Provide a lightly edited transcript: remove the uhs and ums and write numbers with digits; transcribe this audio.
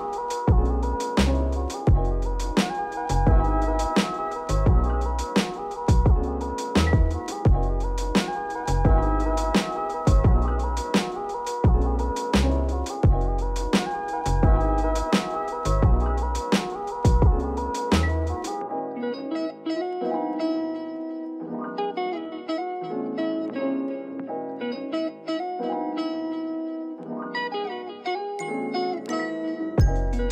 (no speech)